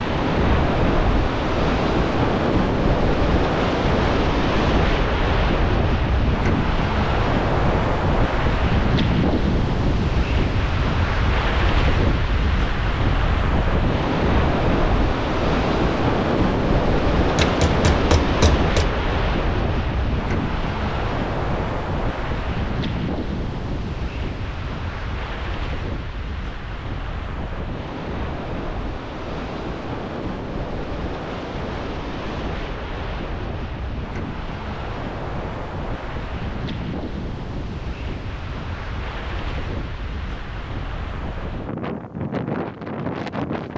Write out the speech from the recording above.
(no speech)